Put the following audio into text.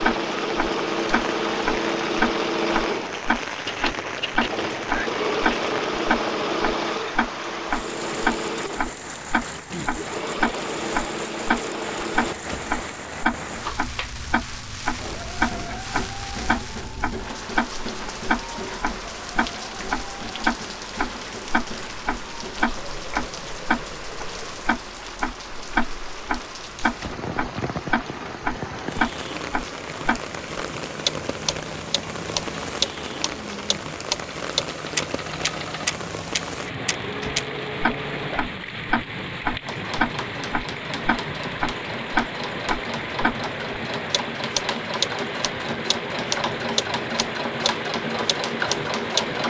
(no speech)